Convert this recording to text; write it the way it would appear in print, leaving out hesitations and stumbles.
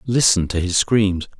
Listen to his screams.